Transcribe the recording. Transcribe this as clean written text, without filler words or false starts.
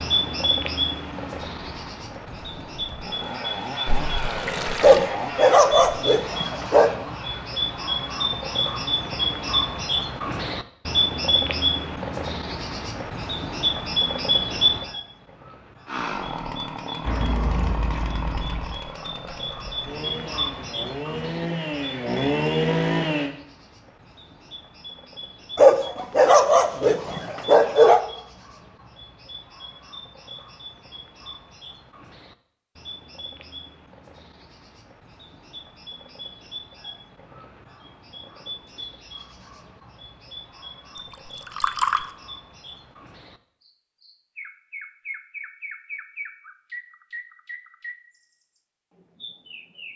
(no speech)